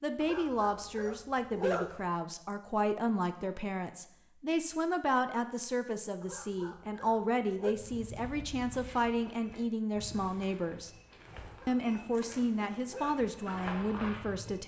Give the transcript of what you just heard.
The baby lobsters, like the baby crabs, are quite unlike their parents. They swim about at the surface of the sea, and already they seize every chance of fighting and eating their small neighbors, and foreseeing that his father's dwelling would be first attacked.